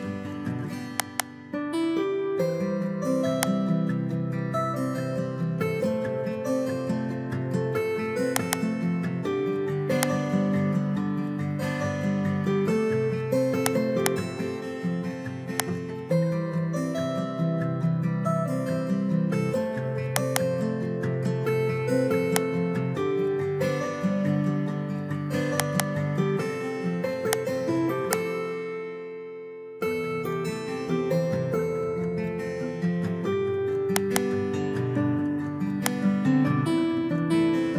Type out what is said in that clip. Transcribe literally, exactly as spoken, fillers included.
(no speech)